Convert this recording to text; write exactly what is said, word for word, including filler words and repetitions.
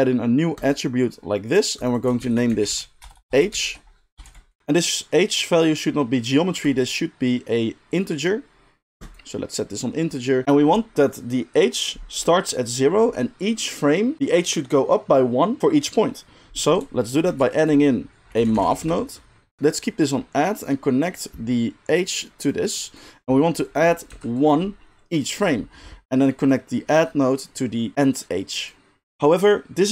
add in a new attribute like this, and we're going to name this H. And this H value should not be geometry, this should be a integer. So let's set this on integer. And we want that the H starts at zero, and each frame, the H should go up by one for each point. So let's do that by adding in a math node. Let's keep this on add and connect the H to this. And we want to add one each frame. And then connect the add node to the end H. However, this